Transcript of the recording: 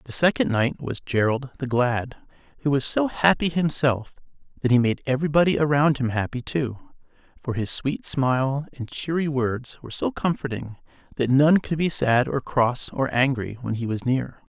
The second knight was Gerald the Glad, who was so happy himself that he made everybody around him happy too, for his sweet smile and cheery words were so comforting that none could be sad or cross or angry when he was near.